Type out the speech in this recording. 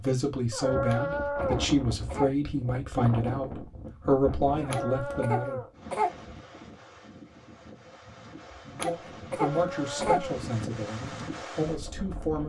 visibly so bad that she was afraid he might find it out. Her reply had left the matter. For Marcher's special sensibility, almost too formal